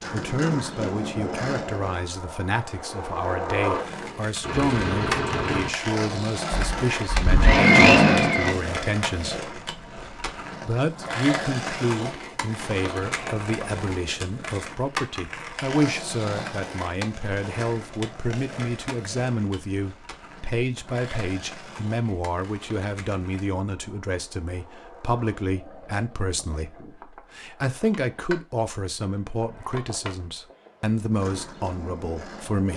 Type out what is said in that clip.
The terms by which you characterize the fanatics of our day are strong enough to reassure the most suspicious imaginations as to your intentions. But you conclude in favor of the abolition of property. I wish, sir, that my impaired health would permit me to examine with you, page by page, the memoir which you have done me the honor to address to me, publicly and personally. I think I could offer some important criticisms, and the most honorable for me.